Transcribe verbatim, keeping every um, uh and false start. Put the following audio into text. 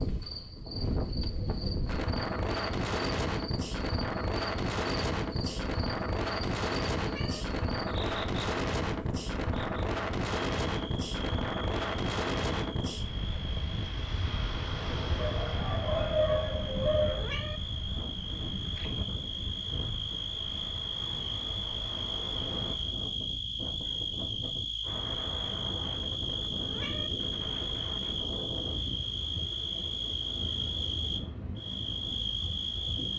(no speech)